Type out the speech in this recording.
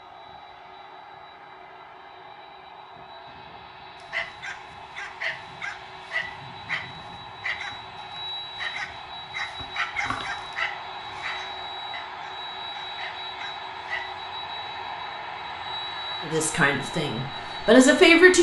This kind of thing. But as a favor to